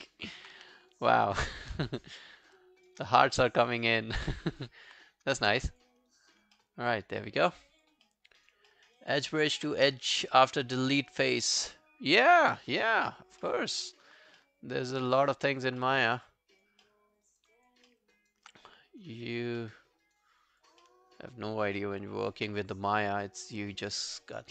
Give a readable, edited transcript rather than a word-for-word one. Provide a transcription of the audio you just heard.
Wow. The hearts are coming in. That's nice. Alright, there we go. Edge bridge to edge after delete phase. Yeah, of course. There's a lot of things in Maya. You have no idea when you're working with the Maya. You just got